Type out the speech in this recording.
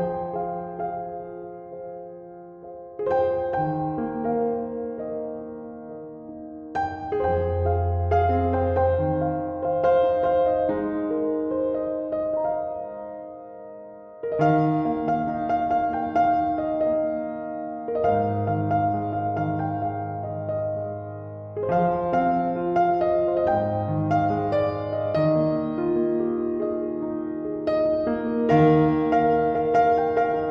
(no speech)